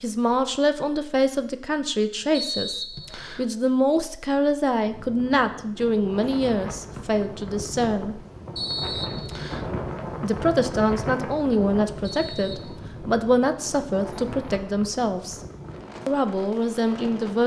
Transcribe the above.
His march left on the face of the country traces, which the most careless eye could not, during many years, fail to discern. The Protestants not only were not protected, but were not suffered to protect themselves. Rubble resembling the